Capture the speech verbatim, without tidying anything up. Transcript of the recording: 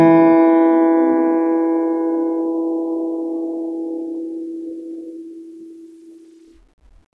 (no speech)